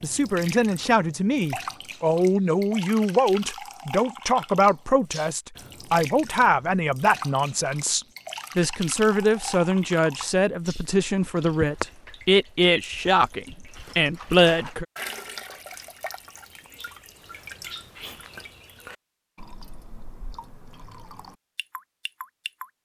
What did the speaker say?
The superintendent shouted to me. "Oh, no, you won't. Don't talk about protest. I won't have any of that nonsense," this conservative Southern judge said of the petition for the writ. "It is shocking and blood."